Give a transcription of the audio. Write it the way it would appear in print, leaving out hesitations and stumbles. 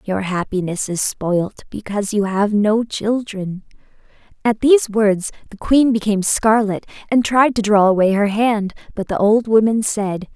Your happiness is spoilt because you have no children." At these words, the queen became scarlet and tried to draw away her hand, but the old woman said,